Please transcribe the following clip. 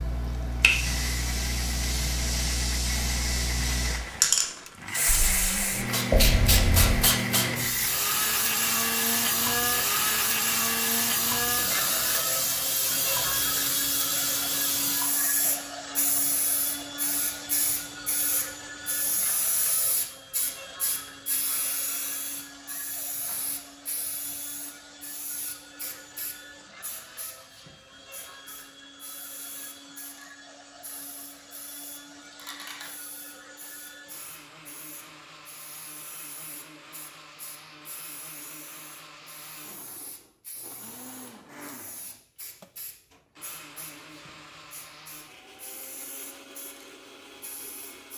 (no speech)